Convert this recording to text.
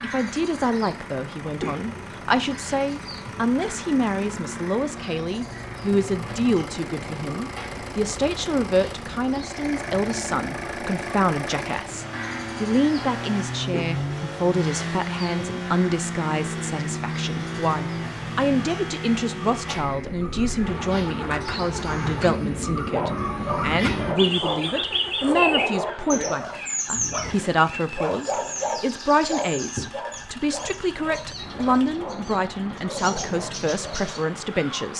If I did as I like, though, he went on, I should say, unless he marries Miss Lois Cayley, who is a deal too good for him, the estate shall revert to Kynaston's eldest son, confounded jackass. He leaned back in his chair and folded his fat hands in undisguised satisfaction. Why, I endeavoured to interest Rothschild and induce him to join me in my Palestine Development Syndicate. And, will you believe it, the man refused point blank. He said after a pause, "It's Brighton A's. To be strictly correct, London, Brighton and South Coast first preference debentures."